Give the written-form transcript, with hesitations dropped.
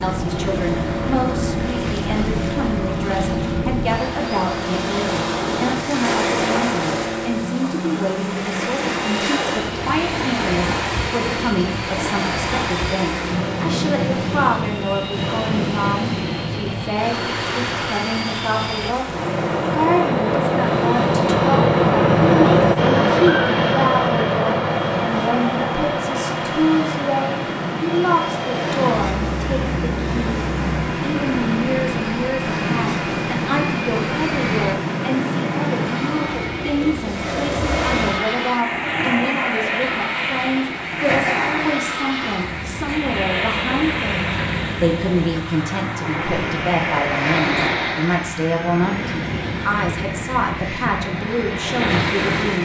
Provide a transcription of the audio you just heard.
Elsie's children, most sweetly and becomingly dressed, had gathered about Aunt Mildred in a corner of the drawing room, and seemed to be waiting with a sort of complete but quiet eagerness for the coming of some expected event. "I should let your father know it was going, Tom," she said, with sudden thoughtful look. "Daddy does not want to talk about things and keep the valuable, and when he puts his tools away, he locks the door and takes the key. Even when years and years have passed, and I could go everywhere and see all the beautiful things and places I have read about, and when I was with my friends, there was always something, somewhere behind things." They couldn't be content to be put to bed by 11 minutes. They might stay up all night. Her eyes had sought the patch of blue showing through the gloom.